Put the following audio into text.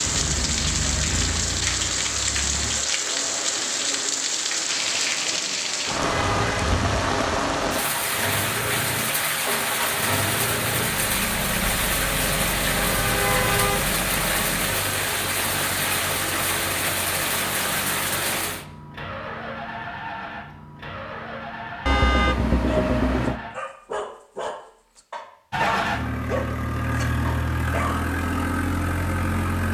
(no speech)